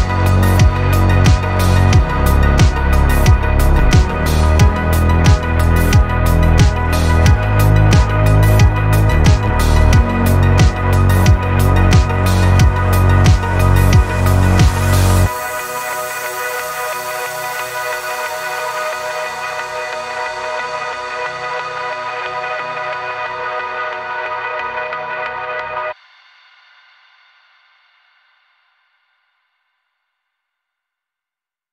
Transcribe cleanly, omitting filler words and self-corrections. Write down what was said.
(no speech)